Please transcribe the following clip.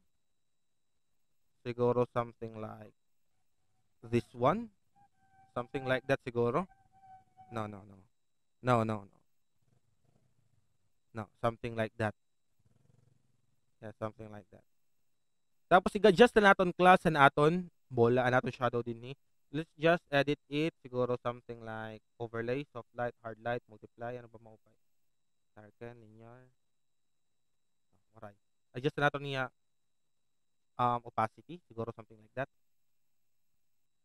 Siguro something like this one. Something like that siguro. No. No, something like that. Yeah, something like that. Tapos i-adjust na natin class and aton bola, anaton shadow din ni. Let's just edit it. Siguro something like overlay, soft light, hard light, multiply. Ano ba maupay? Darken, linear. Alright. Adjust na natin niya opacity. Siguro something like that.